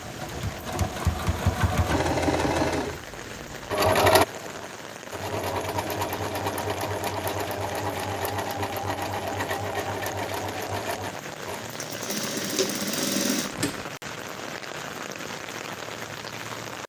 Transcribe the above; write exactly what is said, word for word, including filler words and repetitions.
(no speech)